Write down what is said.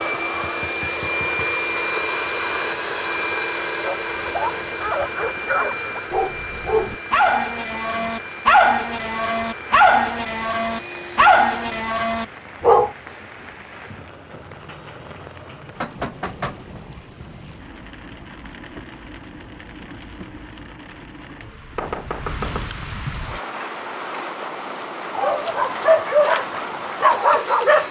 (no speech)